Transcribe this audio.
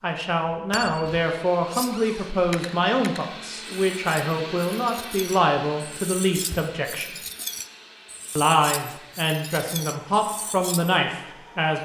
I shall now therefore humbly propose my own thoughts, which I hope will not be liable to the least objection. Live, and dressing them hot from the knife, as